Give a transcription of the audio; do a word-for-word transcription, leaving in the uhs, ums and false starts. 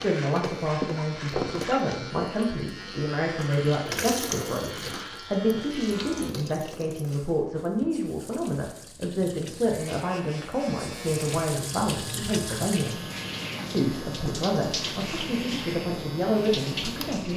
In the latter part of the nineteen sixty-seven, my company, the American Radioactive Test Corporation, had been keeping me busy investigating reports of unusual phenomena observed in certain abandoned coal mines near the Wyoming Valley in Pennsylvania. Two of his brothers are touching each with a bunch of yellow ribbons